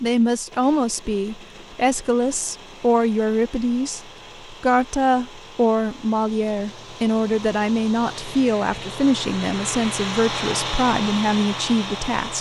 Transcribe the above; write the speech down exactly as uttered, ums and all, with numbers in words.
they must almost be Aeschylus or Euripides, Goethe or Molière, in order that I may not feel after finishing them a sense of virtuous pride in having achieved the task.